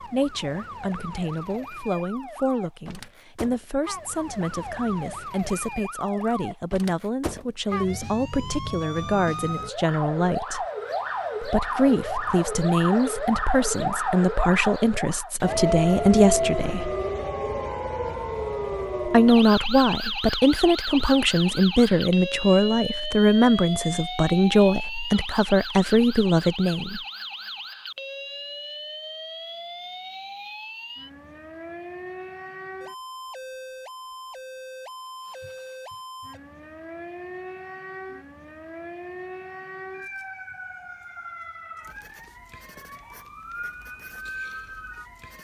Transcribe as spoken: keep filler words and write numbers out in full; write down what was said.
Nature, uncontainable, flowing, forelooking, in the first sentiment of kindness, anticipates already a benevolence which shall lose all particular regards in its general light. But grief cleaves to names and persons and the partial interests of today and yesterday. I know not why, but infinite compunctions embitter in mature life the remembrances of budding joy, and cover every beloved name.